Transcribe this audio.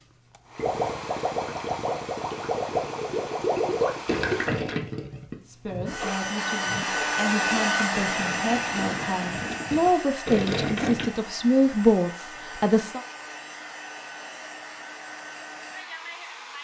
Spirit guide you to any contemplating head or hand. The floor of the stage consisted of smooth boards at the side.